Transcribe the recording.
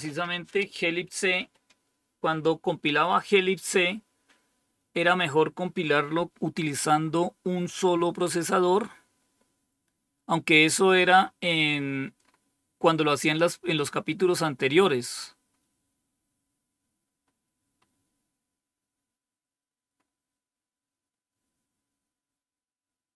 Precisamente glibc, cuando compilaba glibc, era mejor compilarlo utilizando un solo procesador, aunque eso era cuando lo hacían en los capítulos anteriores.